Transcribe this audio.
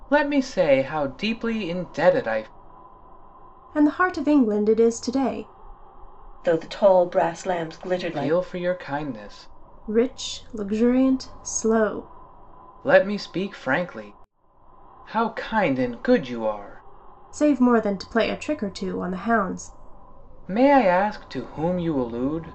Let me say how deeply indebted I feel. And the heart of England it is today, though the tall brass lamps glittered like... Feel for your kindness. Rich, luxuriant, slow. Let me speak frankly. How kind and good you are. Save more than to play a trick or two on the hounds. May I ask to whom you allude?